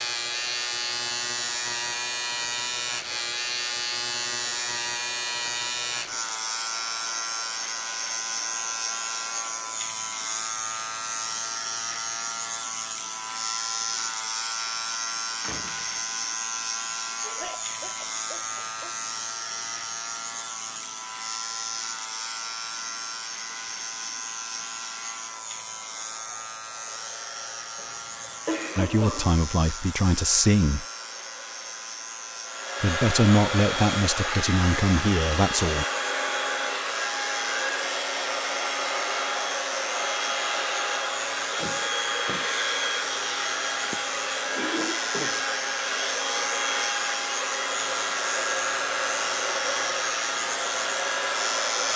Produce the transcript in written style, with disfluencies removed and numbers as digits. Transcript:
At your time of life be trying to sing. You'd better not let that Mr. Prettyman come here, that's all.